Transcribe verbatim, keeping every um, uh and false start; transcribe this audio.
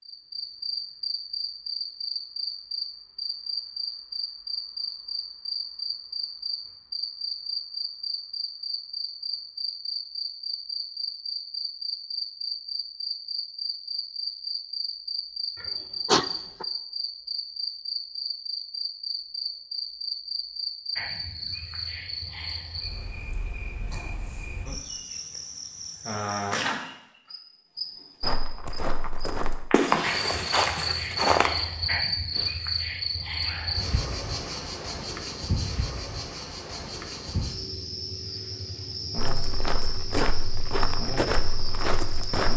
Uh,